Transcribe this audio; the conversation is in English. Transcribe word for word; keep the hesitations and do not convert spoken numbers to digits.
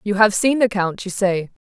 You have seen the count, you say.